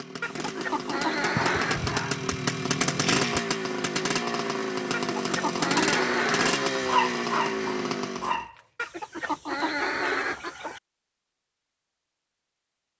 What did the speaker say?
(no speech)